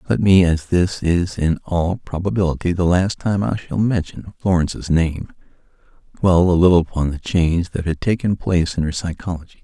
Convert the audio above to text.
Let me, as this is in all probability the last time I shall mention Florence's name, dwell a little upon the change that had taken place in her psychology.